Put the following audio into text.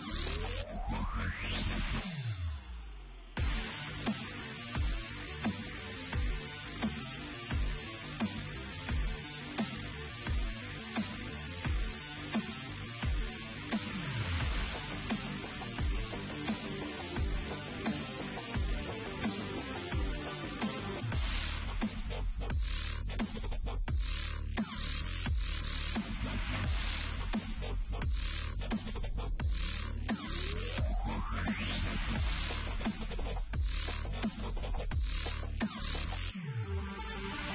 (no speech)